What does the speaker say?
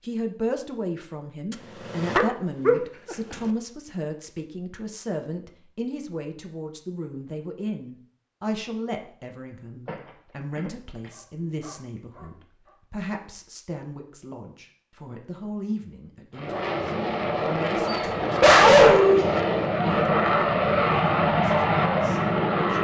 He had burst away from him, and at that moment Sir Thomas was heard speaking to a servant in his way towards the room they were in. "I shall let Everingham, and rent a place in this neighbourhood, perhaps Stanwix Lodge, for it the whole evening at intervals."